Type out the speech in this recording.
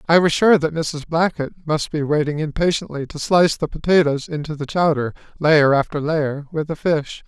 I was sure that Mrs. Blackett must be waiting impatiently to slice the potatoes into the chowder, layer after layer, with the fish.